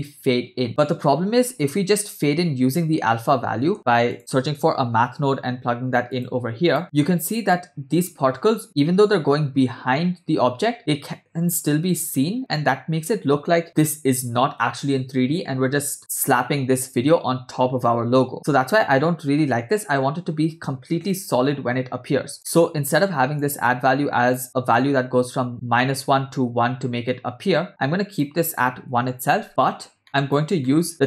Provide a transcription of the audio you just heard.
fade in. But the problem is, if we just fade in using the alpha value by searching for a math node and plugging that in over here, you can see that these particles, even though they're going behind the object, it can still be seen, and that makes it look like this is not actually in 3D and we're just slapping this video on top of our logo. So that's why I don't really like this. I want it to be completely solid when it appears. So instead of having this add value as a value that goes from -1 to 1 to make it appear, I'm going to keep this at 1 itself, but I'm going to use the